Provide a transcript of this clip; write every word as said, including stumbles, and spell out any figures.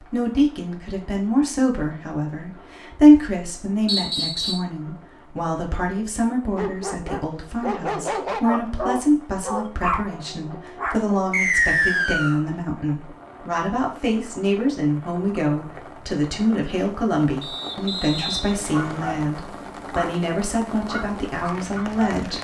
No deacon could have been more sober, however, than Chris when they met next morning, while the party of summer boarders at the old farmhouse were in a pleasant bustle of preparation for the long-expected day on the mountain. Right about face, neighbors, and home we go, to the tune of Hail Columbia and adventures by sea and land. Lenny never said much about the hours on the ledge,